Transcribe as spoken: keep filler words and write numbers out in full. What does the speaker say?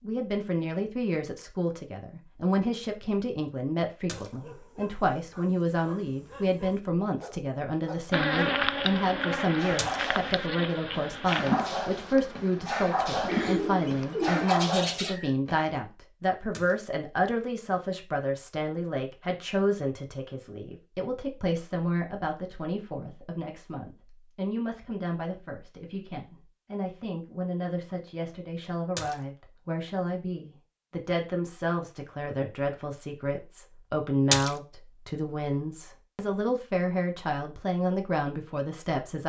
We had been for nearly three years at school together, and when his ship came to England met frequently, and twice, when he was on leave, we had been for months together under the same roof, and had for some years kept up a regular correspondence, which first grew desultory, and finally, as manhood supervened, died out. That perverse and utterly selfish brother, Stanley Lake, had chosen to take his leave. It will take place somewhere about the twenty-fourth of next month, and you must come down by the first, if you can. And I think, when another such yesterday shall have arrived, where shall I be? The dead themselves declare their dreadful secrets, open-mouthed, to the winds. As a little fair-haired child playing on the ground before the steps as